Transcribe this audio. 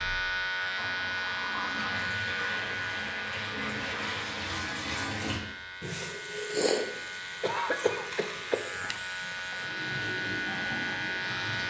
(no speech)